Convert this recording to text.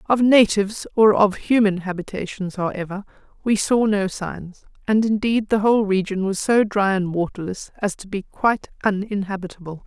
Of natives or of human habitations, however, we saw no signs, and indeed the whole region was so dry and waterless as to be quite uninhabitable.